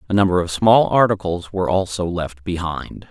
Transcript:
A number of small articles were also left behind.